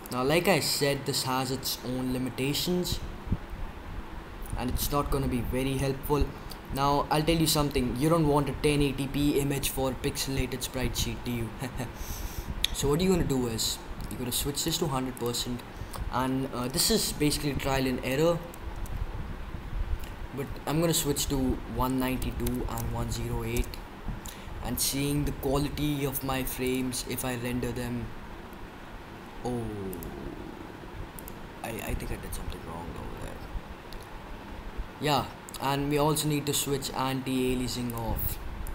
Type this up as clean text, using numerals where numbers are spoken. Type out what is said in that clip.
Now like I said, this has its own limitations and it's not going to be very helpful. Now I'll tell you something, you don't want a 1080p image for pixelated sprite sheet, do you? So what you're going to do is, you're going to switch this to 100%, and this is basically trial and error, but I'm going to switch to 192 and 108 and seeing the quality of my frames if I render them. Oh, I think I did something wrong over there. Yeah, and we also need to switch anti-aliasing off.